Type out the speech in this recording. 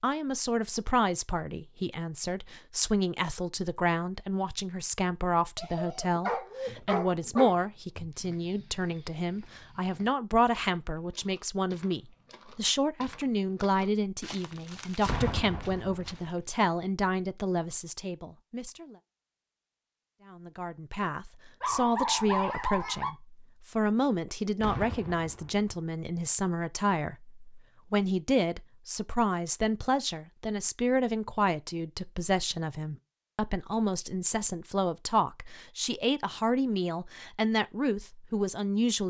"I am a sort of surprise party," he answered, swinging Ethel to the ground and watching her scamper off to the hotel. "And what is more," he continued, turning to him, "I have not brought a hamper, which makes one of me." The short afternoon glided into evening, and Dr. Kemp went over to the hotel and dined at the Levices' table. Mr. Levis, down the garden path, saw the trio approaching. For a moment he did not recognize the gentleman in his summer attire. When he did, surprise, then pleasure, then a spirit of inquietude took possession of him. Up an almost incessant flow of talk, she ate a hearty meal, and that Ruth, who was unusually